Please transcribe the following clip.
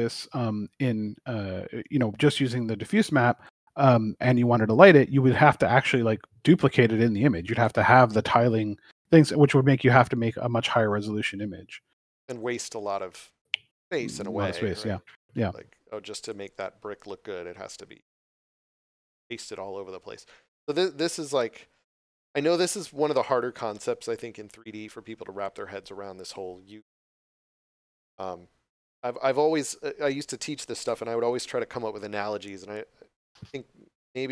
this in just using the diffuse map, and you wanted to light it, you would have to actually like duplicate it in the image. You'd have to have the tiling things, which would make you have to make a much higher resolution image and waste a lot of space in a way. Space, right? Yeah. Like, just to make that brick look good, it has to be pasted all over the place. So this is like, I know this is one of the harder concepts, I think, in 3D for people to wrap their heads around this whole I used to teach this stuff, and I would always try to come up with analogies, and I think maybe